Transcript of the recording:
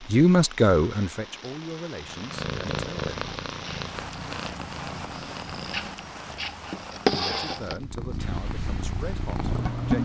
You must go and fetch all your relations and tell them. Let it burn till the tower becomes red hot.